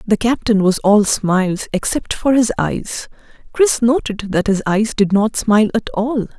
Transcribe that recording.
The captain was all smiles except for his eyes. Chris noted that his eyes did not smile at all.